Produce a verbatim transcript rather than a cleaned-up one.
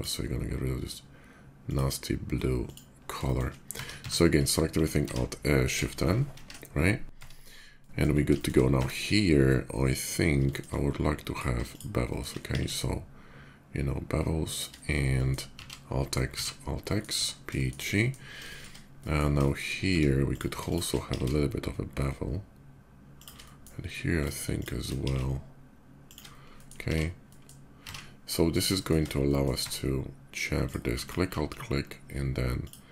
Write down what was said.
So you're gonna get rid of this nasty blue color. So again, select everything, Alt uh, Shift N, right? And we're good to go. Now here, I think I would like to have bevels, okay? So, you know, bevels and Alt-X, Alt-X, P G. And now here, we could also have a little bit of a bevel. And here, I think as well. Okay. So this is going to allow us to chamfer this. Click, Alt, click, and then